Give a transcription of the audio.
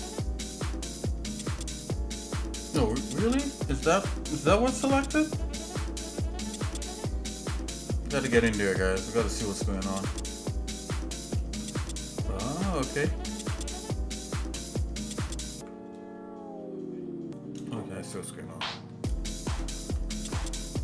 No, really? Is that what's selected? Gotta get in there, guys. We gotta see what's going on. Oh, okay. Okay, I see what's going on.